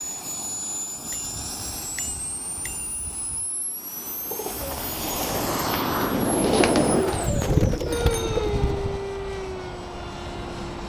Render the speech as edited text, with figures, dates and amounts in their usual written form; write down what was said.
(no speech)